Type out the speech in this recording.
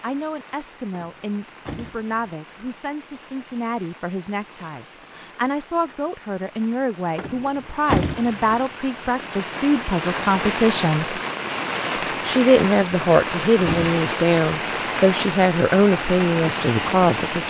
I know an Eskimo in Upernavik who sends to Cincinnati for his neckties. And I saw a goat herder in Uruguay who won a prize in a Battle Creek breakfast food puzzle competition. She didn't have the heart to hit him when he was down, though she had her own opinion as to the cause of his